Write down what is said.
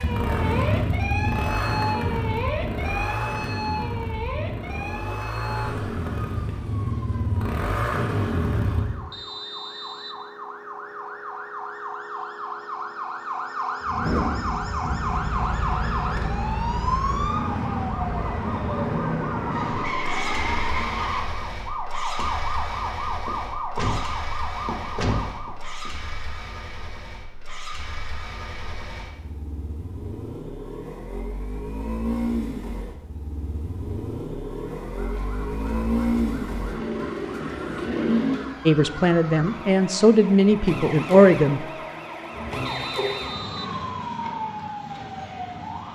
Neighbors planted them, and so did many people in Oregon.